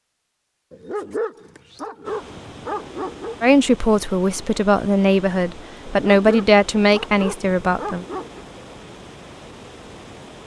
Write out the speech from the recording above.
Strange reports were whispered about the neighborhood, but nobody dared to make any stir about them.